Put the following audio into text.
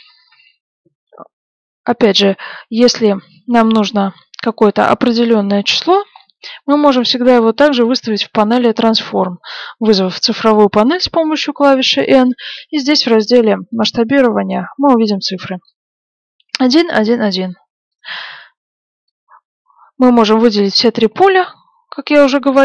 Опять же, если нам нужно какое-то определенное число, мы можем всегда его также выставить в панели Transform, вызвав цифровую панель с помощью клавиши N. И здесь в разделе масштабирования мы увидим цифры 1, 1, 1. Мы можем выделить все 3 поля, как я уже говорила.